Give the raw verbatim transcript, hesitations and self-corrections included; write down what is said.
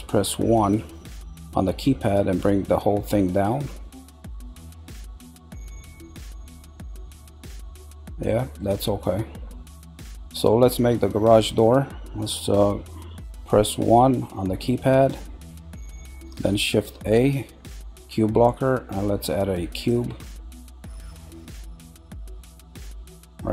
press one on the keypad and bring the whole thing down. Yeah, that's okay. So let's make the garage door. Let's uh, press one on the keypad, then shift A, cube blocker, and let's add a cube.